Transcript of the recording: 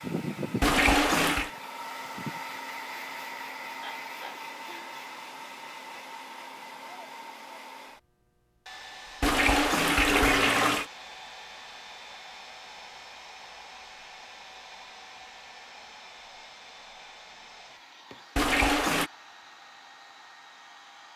(no speech)